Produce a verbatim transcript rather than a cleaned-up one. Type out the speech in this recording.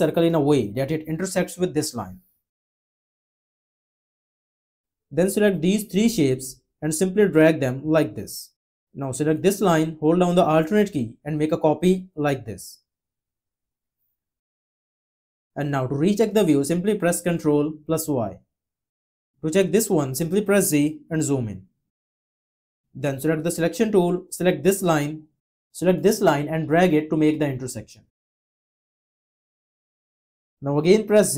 circle in a way that it intersects with this line. Then select these three shapes and simply drag them like this. Now select this line, hold down the alternate key and make a copy like this. And now to recheck the view, simply press Ctrl plus Y. To check this one, simply press Z and zoom in. Then select the selection tool, select this line, select this line and drag it to make the intersection. Now again press